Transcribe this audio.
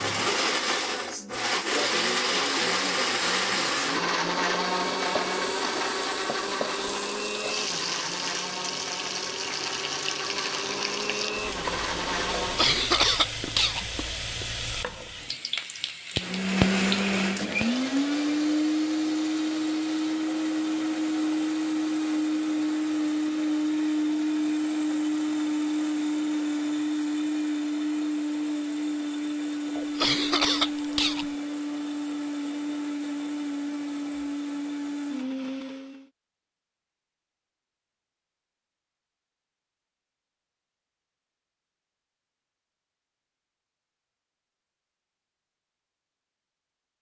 (no speech)